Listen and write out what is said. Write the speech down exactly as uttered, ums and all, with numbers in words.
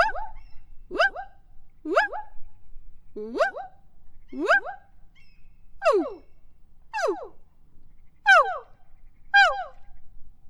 (no speech)